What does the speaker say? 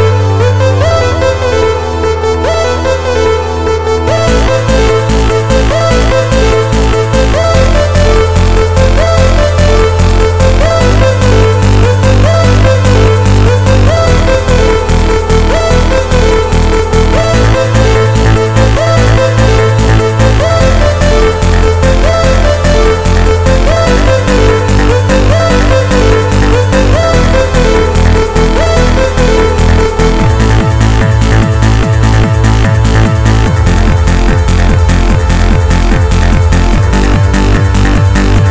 (no speech)